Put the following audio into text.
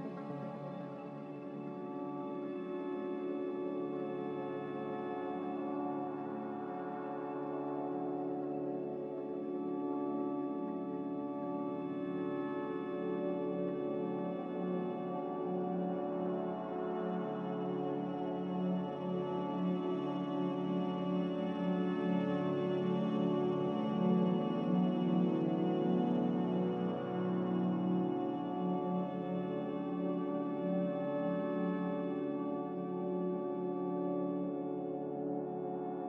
(no speech)